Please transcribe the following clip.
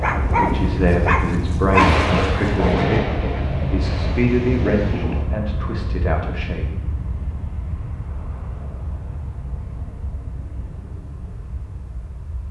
which is there because its brain and trickling tip is speedily rendered and twisted out of shape.